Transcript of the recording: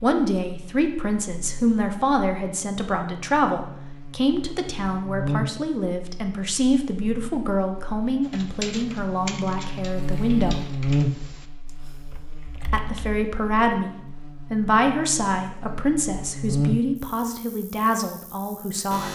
One day, 3 princes, whom their father had sent abroad to travel, came to the town where Parsley lived and perceived the beautiful girl combing and plaiting her long black hair at the window at the Fairy Parademy, and by her side a princess whose beauty positively dazzled all who saw her.